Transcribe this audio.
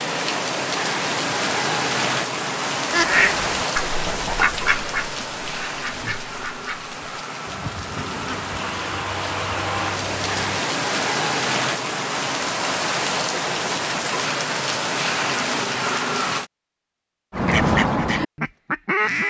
(no speech)